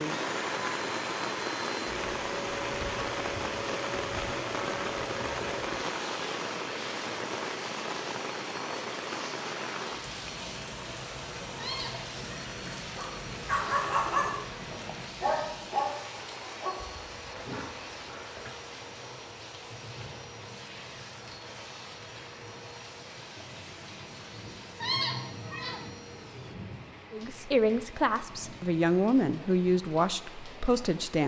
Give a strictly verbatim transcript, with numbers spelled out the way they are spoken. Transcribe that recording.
Earrings, clasps. Of a young woman who used washed postage stamps.